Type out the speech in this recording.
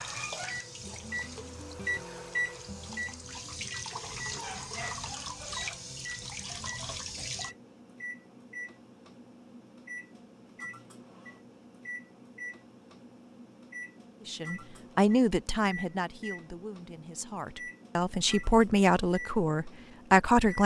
I knew that time had not healed the wound in his heart, and she poured me out a liqueur. I caught her